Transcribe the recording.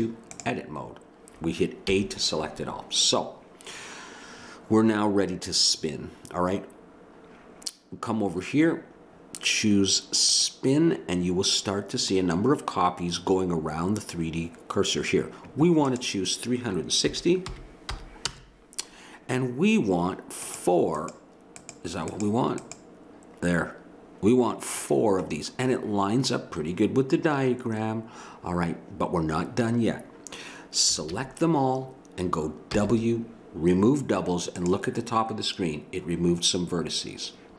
edit mode. We hit A to select it all. So we're now ready to spin. All right. Come over here, choose spin, and you will start to see a number of copies going around the 3D cursor here. We want to choose 360, and we want 4. Is that what we want? There. We want 4 of these, and it lines up pretty good with the diagram. All right, but we're not done yet. Select them all and go W, remove doubles, and look at the top of the screen. It removed some vertices.